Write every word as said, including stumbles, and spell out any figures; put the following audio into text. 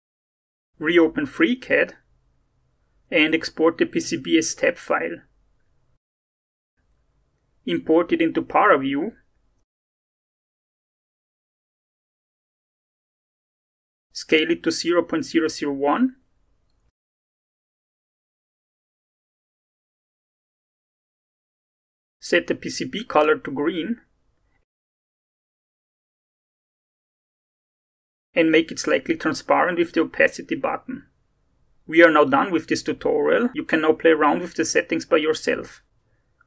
reopen FreeCAD, and export the P C B as tab file. Import it into ParaView. Scale it to zero point zero zero one. Set the P C B color to green. And make it slightly transparent with the opacity button. We are now done with this tutorial. You can now play around with the settings by yourself.